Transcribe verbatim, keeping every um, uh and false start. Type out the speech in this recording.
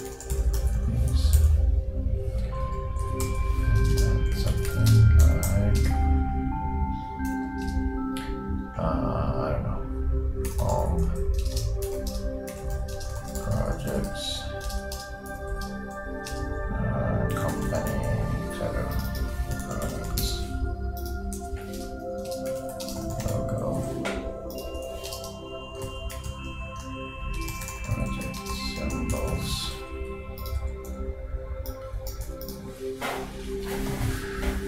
(no speech)